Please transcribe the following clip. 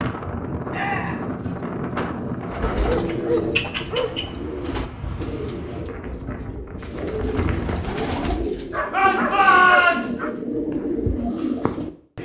(no speech)